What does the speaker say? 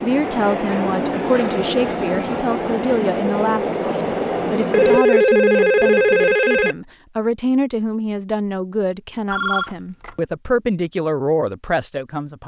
Lear tells him what, according to Shakespeare, he tells Cordelia in the last scene, that if the daughters whom he has benefited hate him, a retainer to whom he has done no good cannot love him. With a perpendicular roar, the presto comes upon